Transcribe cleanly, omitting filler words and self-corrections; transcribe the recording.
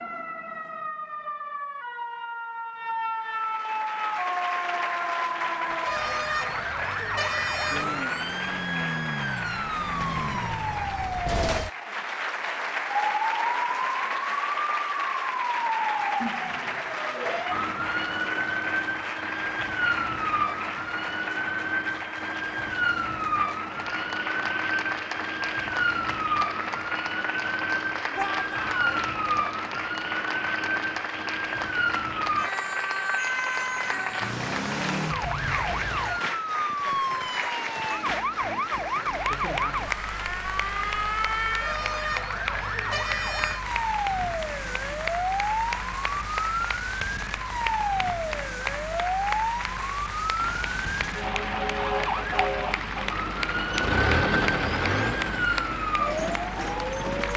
(no speech)